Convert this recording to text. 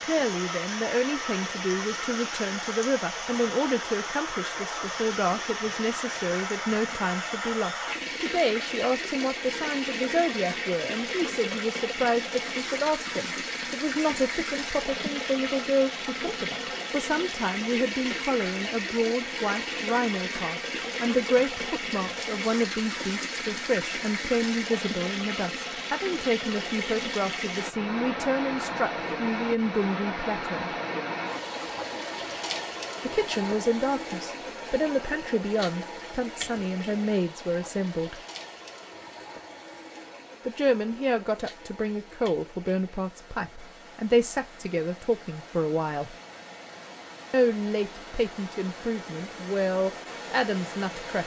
Clearly, then, the only thing to do was to return to the river, and in order to accomplish this before dark it was necessary that no time should be lost. Today she asked him what the signs of the zodiac were, and he said he was surprised that she should ask him. It was not a fit and proper thing for little girls to talk about. For some time we had been following a broad white rhino path, and the great footmarks of one of these beasts were fresh and plainly visible in the dusk. Having taken a few photographs of the scene, we turned and struck through the Ndungu Plateau. The kitchen was in darkness, but in the pantry beyond, Tant Sannie and her maids were assembled. The German here got up to bring a coal for Bonaparte's pipe, and they sat together talking for a while. No late patent improvement, well, Adam's nutcracker